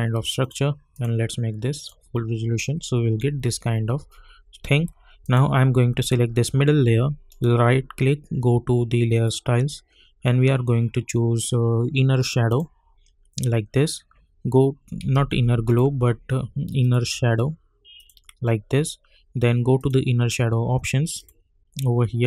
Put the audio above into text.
kind of structure, and let's make this full resolution, so we'll get this kind of thing. Now I'm going to select this middle layer, right click, go to the layer styles, and we are going to choose inner shadow like this. Go not inner glow but inner shadow like this. Then go to the inner shadow options over here.